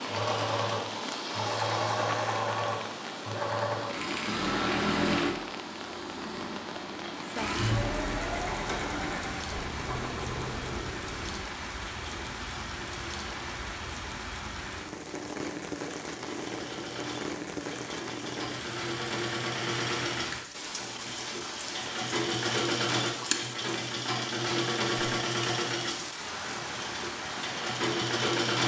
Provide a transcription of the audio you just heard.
Exactly.